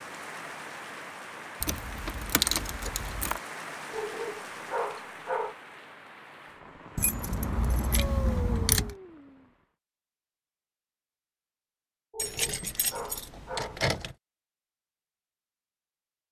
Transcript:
(no speech)